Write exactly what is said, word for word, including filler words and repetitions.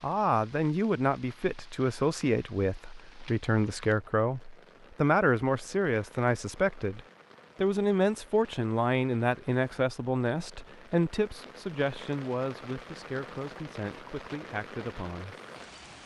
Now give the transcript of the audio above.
"Ah, then you would not be fit to associate with," returned the Scarecrow. "The matter is more serious than I suspected. There was an immense fortune lying in that inaccessible nest, and Tip's suggestion was, with the Scarecrow's consent, quickly acted upon.